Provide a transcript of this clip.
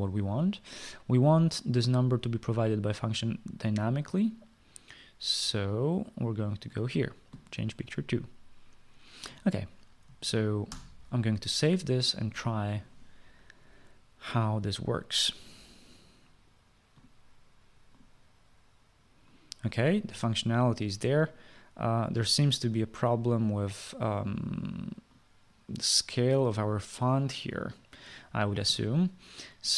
what we want. We want this number to be provided by function dynamically. So we're going to go here, change picture 2. Okay, so I'm going to save this and try how this works. Okay, the functionality is there. There seems to be a problem with the scale of our font here, I would assume.